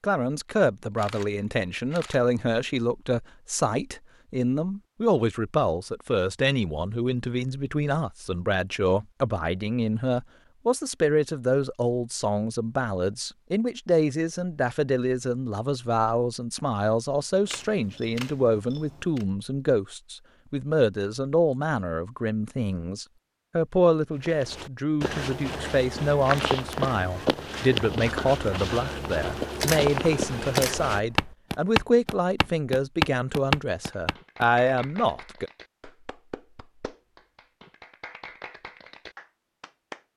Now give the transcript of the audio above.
Clarence curbed the brotherly intention of telling her she looked a sight in them. We always repulse at first anyone who intervenes between us and Bradshaw. Abiding in her was the spirit of those old songs and ballads, in which daisies and daffodillies and lovers' vows and smiles are so strangely interwoven with tombs and ghosts, with murders and all manner of grim things. Her poor little jest drew to the Duke's face no answering smile, did but make hotter the blush there. Maid hastened to her side, and with quick, light fingers began to undress her. "I am not